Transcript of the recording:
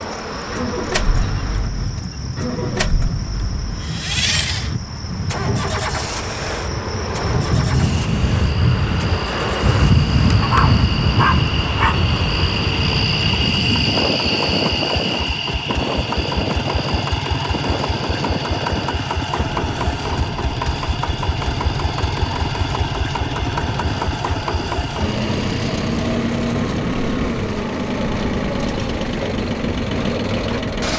(no speech)